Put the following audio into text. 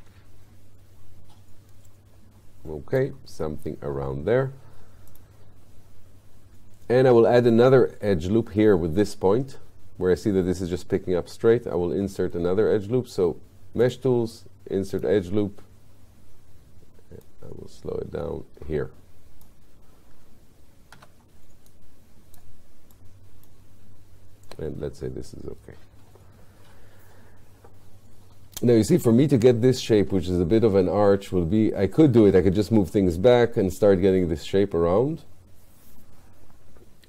Okay, something around there. And I will add another edge loop here with this point, where I see that this is just picking up straight. I will insert another edge loop. So Mesh Tools, insert edge loop. I will slow it down here. And let's say this is okay. Now you see, for me to get this shape, which is a bit of an arch, will be, I could do it, I could just move things back and start getting this shape around.